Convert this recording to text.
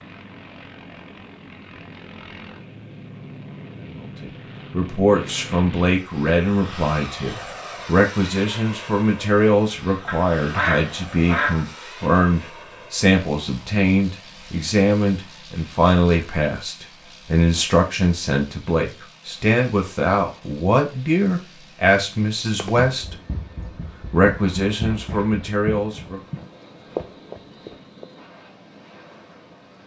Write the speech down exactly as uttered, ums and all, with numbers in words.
Reports from Blake read and replied to. Requisitions for materials required had to be confirmed, samples obtained, examined, and finally passed. An instruction sent to Blake. Stand without what, dear? Asked Missus West. Requisitions for materials required.